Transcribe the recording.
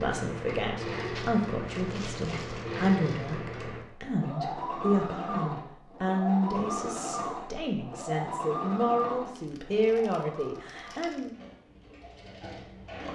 Mustn't forget, I've got you a destiny, and your luck, and the upper hand, and a sustained sense of moral superiority, and